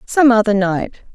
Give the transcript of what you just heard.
some other night.